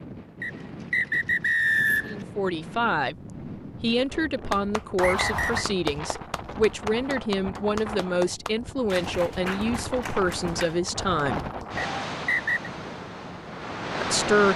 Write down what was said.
In 1845, he entered upon the course of proceedings which rendered him one of the most influential and useful persons of his time. Stirred